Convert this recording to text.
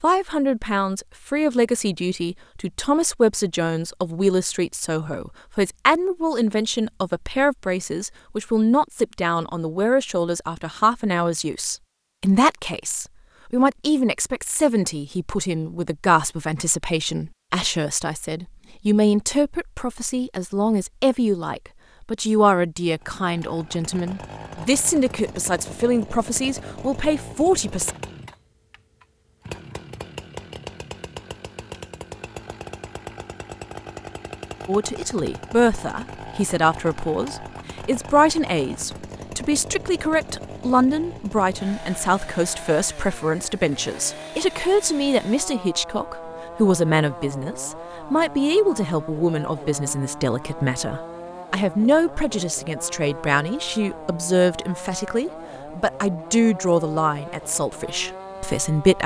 £500 free of legacy duty to Thomas Webster Jones of Wheeler Street, Soho, for his admirable invention of a pair of braces which will not slip down on the wearer's shoulders after half an hour's use. In that case, we might even expect 70, he put in with a gasp of anticipation. Ashurst, I said, you may interpret prophecy as long as ever you like, but you are a dear, kind old gentleman. This syndicate, besides fulfilling the prophecies, will pay 40%. Or to Italy. Bertha, he said after a pause, is Brighton A's. To be strictly correct, London, Brighton and South Coast first preference debentures. It occurred to me that Mr. Hitchcock, who was a man of business, might be able to help a woman of business in this delicate matter. I have no prejudice against trade brownies, she observed emphatically, but I do draw the line at saltfish.